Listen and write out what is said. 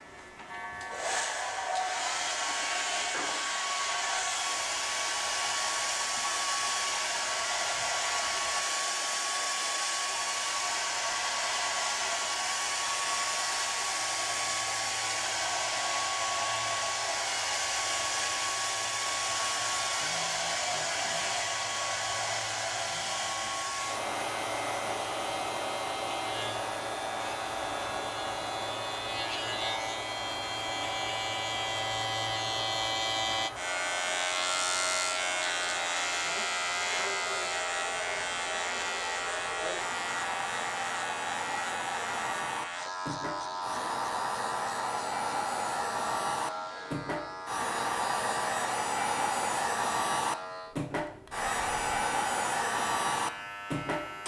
(no speech)